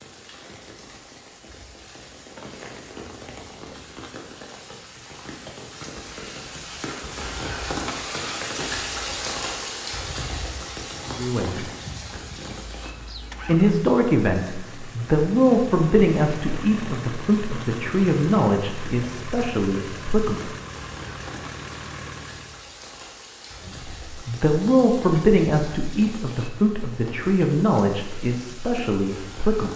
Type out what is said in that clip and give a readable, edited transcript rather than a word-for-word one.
In historic events, the rule forbidding us to eat of the fruit of the tree of knowledge is specially applicable. The rule forbidding us to eat of the fruit of the tree of knowledge is specially applicable.